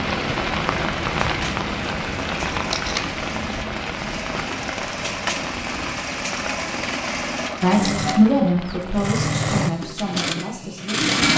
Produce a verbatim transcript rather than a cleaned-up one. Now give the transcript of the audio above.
Guys, maybe I don't propose to have some domesticity.